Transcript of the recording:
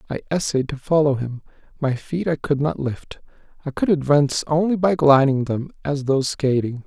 I essayed to follow him. My feet I could not lift. I could advance only by gliding them, as though skating.